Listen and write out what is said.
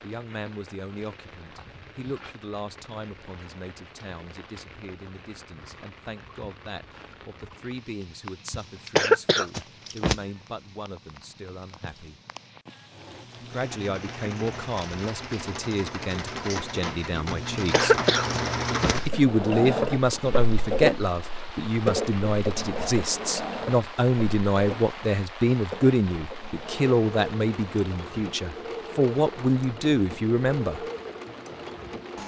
The young man was the only occupant. He looked for the last time upon his native town as it disappeared in the distance, and thanked God that, of the 3 beings who had suffered through his fault, there remained but one of them still unhappy. Gradually I became more calm, and less bitter tears began to course gently down my cheeks. If you would live, you must not only forget love, but you must deny that it exists. Not only deny what there has been of good in you, but kill all that may be good in the future. For what will you do if you remember?